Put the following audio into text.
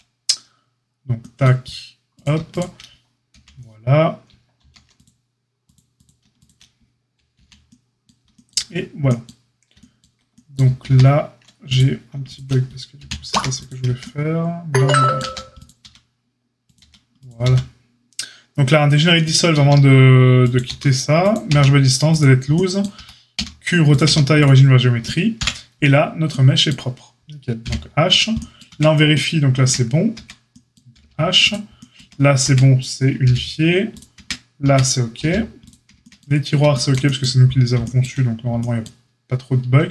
Donc, tac, hop, voilà. Et voilà. Donc là, j'ai un petit bug parce que du coup, c'est pas ce que je voulais faire. Voilà. Donc là, un dégénéré dissolve avant de quitter ça. Merge by distance, delete loose. Q, rotation taille, origine vers géométrie. Et là, notre mesh est propre. Nickel. Donc H. Là, on vérifie. Donc là, c'est bon. H. Là, c'est bon, c'est unifié. Là, c'est OK. Les tiroirs, c'est OK parce que c'est nous qui les avons conçus. Donc normalement, il n'y a pas trop de bugs.